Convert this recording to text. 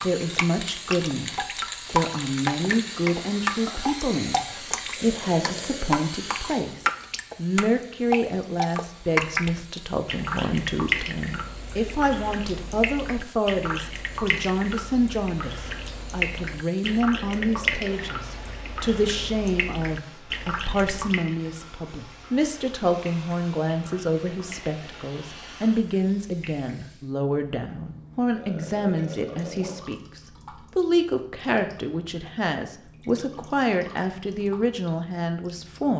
There is much good in it. There are many good and true people in it. It has its appointed place. Mercury at last begs Mr. Tulkinghorn to return. If I wanted other authorities for jaundice and jaundice, I could rain them on these pages, to the shame of a parsimonious public. Mr. Tulkinghorn glances over his spectacles, and begins again, lower down. Horn examines it as he speaks. The legal character which it has was acquired after the original hand was formed.